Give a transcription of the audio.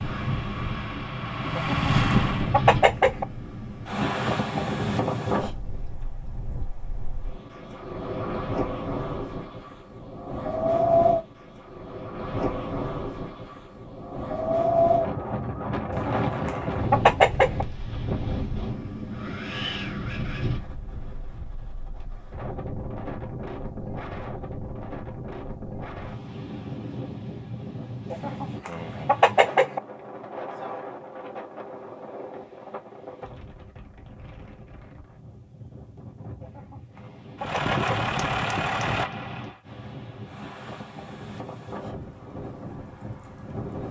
(no speech)